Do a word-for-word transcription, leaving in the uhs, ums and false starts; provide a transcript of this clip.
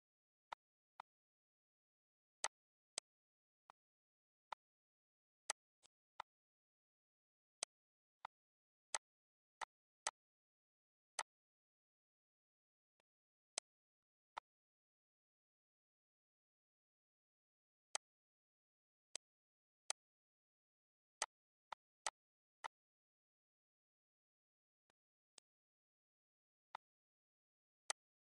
(no speech)